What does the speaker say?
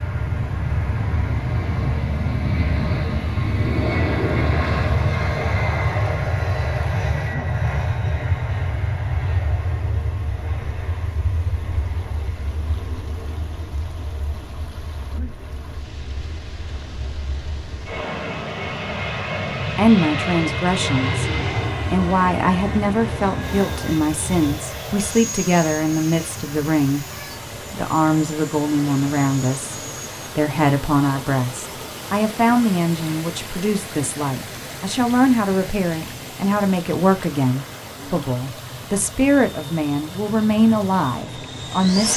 and my transgressions, and why I had never felt guilt in my sins. We sleep together in the midst of the ring, the arms of the Golden One around us, their head upon our breast. I have found the engine which produced this light. I shall learn how to repair it, and how to make it work again. The spirit of man will remain alive on this